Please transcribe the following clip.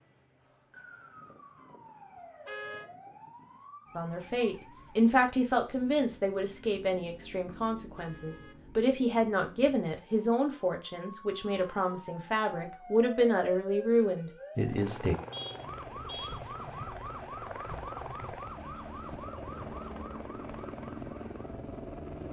on their fate. In fact, he felt convinced they would escape any extreme consequences. But if he had not given it, his own fortunes, which made a promising fabric, would have been utterly ruined. It is taken.